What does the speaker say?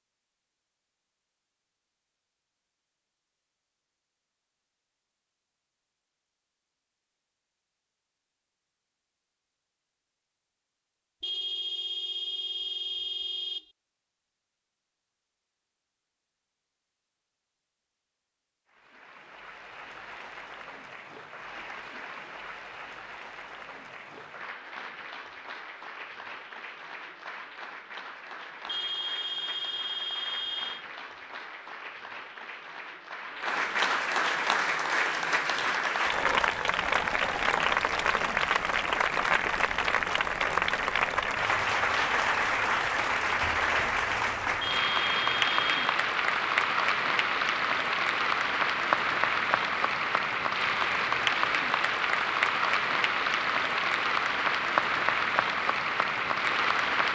(no speech)